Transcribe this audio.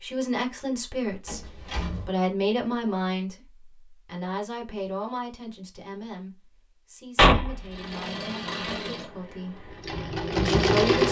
She was in excellent spirits, but I had made up my mind, and as I paid all my attentions to M.M., ceased imitating my example with difficulty.